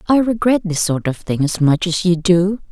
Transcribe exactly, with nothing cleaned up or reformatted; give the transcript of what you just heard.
I regret this sort of thing as much as you do.